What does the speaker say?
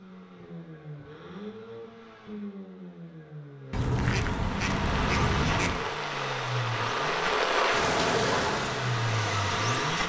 (no speech)